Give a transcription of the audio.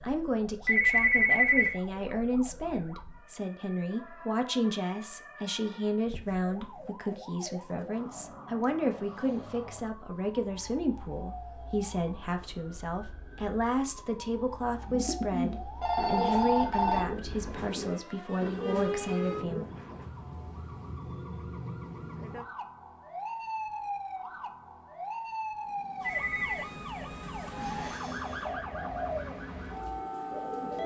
I'm going to keep track of everything I earn and spend, said Henry, watching Jess as she handed round the cookies with reverence. I wonder if we couldn't fix up a regular swimming pool, he said half to himself. At last the tablecloth was spread, and Henry unwrapped his parcels before the whole excited family.